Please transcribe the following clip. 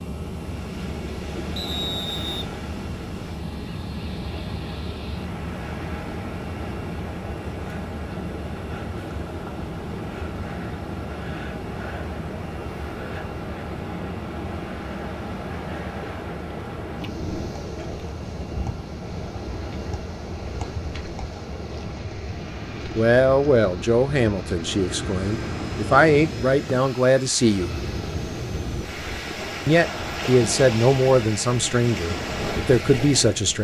Well, well, Joe Hamilton, she exclaimed, if I ain't right down glad to see you. Yet, he had said no more than some stranger, if there could be such a stranger.